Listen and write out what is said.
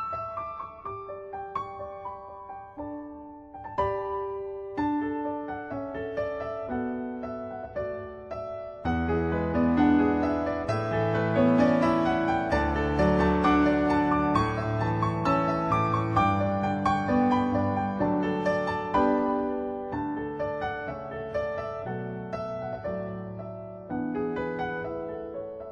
(no speech)